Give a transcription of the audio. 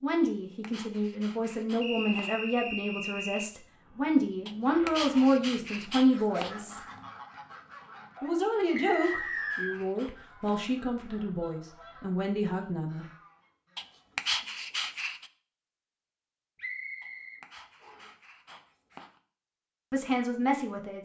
Wendy, he continued in a voice that no woman has ever yet been able to resist, Wendy, one girl is more use than 20 boys. It was only a joke, he roared, while she comforted her boys, and Wendy hugged Nana. His hands was messy with it.